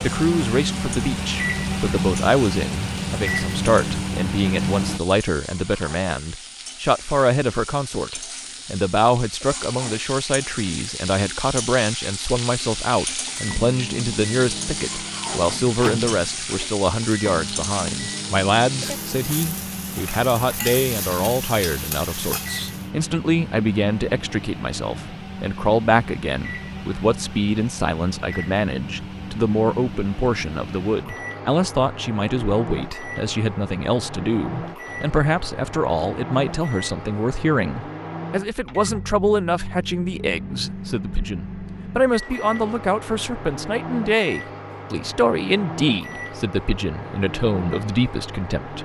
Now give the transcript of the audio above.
The crews raced from the beach, but the boat I was in, having some start, and being at once the lighter and the better manned, shot far ahead of her consort, and the bow had struck among the shoreside trees, and I had caught a branch and swung myself out, and plunged into the nearest thicket, while Silver and the rest were still 100 yards behind. "My lads," said he, "we've had a hot day and are all tired and out of sorts." Instantly I began to extricate myself, and crawl back again, with what speed and silence I could manage, to the more open portion of the wood. Alice thought she might as well wait, as she had nothing else to do, and perhaps after all it might tell her something worth hearing. "As if it wasn't trouble enough hatching the eggs," said the pigeon. "But I must be on the lookout for serpents night and day." "Lovely story indeed," said the pigeon in a tone of the deepest contempt.